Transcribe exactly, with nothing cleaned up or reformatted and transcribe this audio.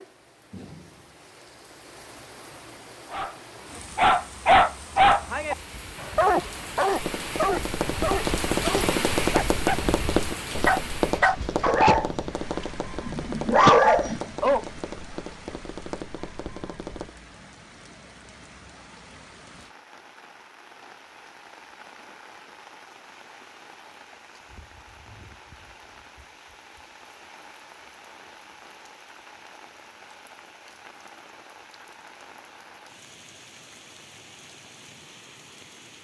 (no speech)